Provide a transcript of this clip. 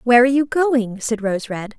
"Where are you going?" said Rose Red.